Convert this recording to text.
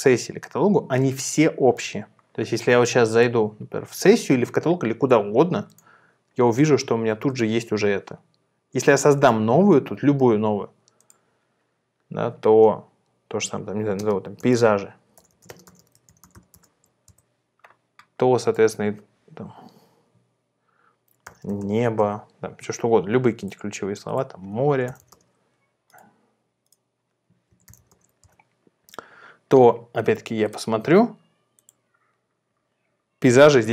сессии или каталогу, они все общие. То есть, если я вот сейчас зайду, например, в сессию или в каталог, или куда угодно, я увижу, что у меня тут же есть уже это. Если я создам новую, тут любую новую, да, то же самое, там, не знаю, назову там пейзажи, то, соответственно, там, небо, там, все что угодно, любые какие-нибудь ключевые слова, там, море, то, опять-таки, я посмотрю, пейзажи здесь